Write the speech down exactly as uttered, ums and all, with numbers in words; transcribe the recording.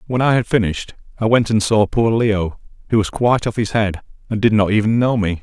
When I had finished, I went and saw poor Leo, who was quite off his head and did not even know me.